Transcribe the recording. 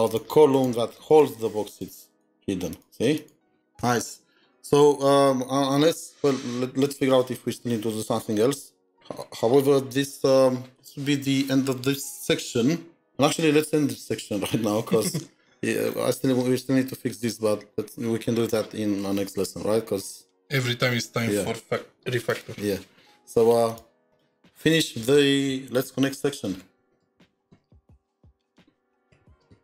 So the column that holds the box is hidden. See? Nice. So unless, well, let's figure out if we still need to do something else. However, this will be the end of this section. And actually, let's end this section right now because we still need to fix this, but we can do that in our next lesson, right? Because every time it's time for refactor. Yeah. So finish the Let's Connect section.